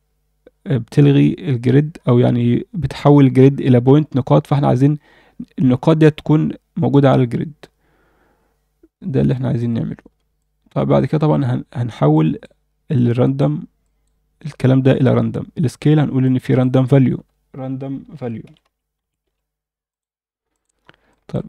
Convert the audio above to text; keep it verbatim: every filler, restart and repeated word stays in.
بتلغي الجريد او يعني بتحول الجريد الى بوينت نقاط، فاحنا عايزين النقاط دي تكون موجودة على الجريد، ده اللي احنا عايزين نعمله. طيب بعد كده طبعا هنحول الراندوم الكلام ده الى راندوم. السكيل هنقول ان في راندوم فاليو راندوم فاليو. طيب